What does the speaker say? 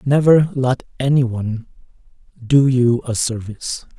Never let anyone do you a service.